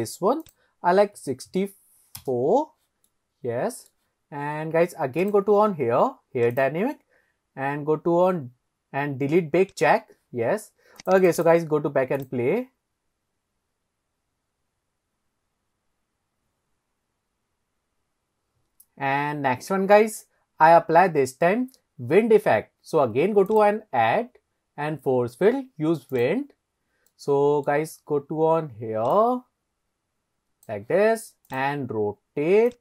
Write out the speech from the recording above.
this one. I like 64. Yes. And guys, again go to on here dynamic, and go to on and delete bake check. Yes. Okay, so guys, go to back and play. And next one, guys, I apply this time wind effect. So again go to an add and force field, use wind. So guys, go to on here like this and rotate